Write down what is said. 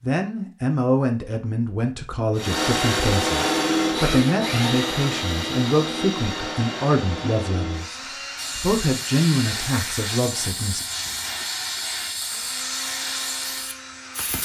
Then M.O. and Edmund went to college at different places, but they met on vacations and wrote frequent and ardent love letters. Both had genuine attacks of lovesickness.